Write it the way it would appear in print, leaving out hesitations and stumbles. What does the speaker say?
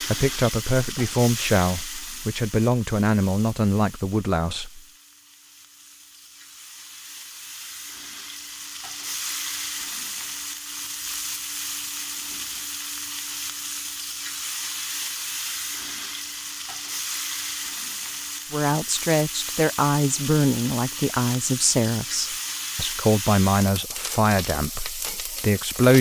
I picked up a perfectly formed shell, which had belonged to an animal not unlike the woodlouse. Were outstretched, their eyes burning like the eyes of seraphs. It's called by miners fire damp. The explosion